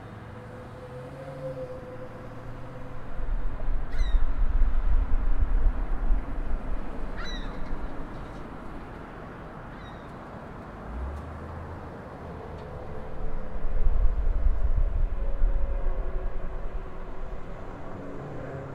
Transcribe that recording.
(no speech)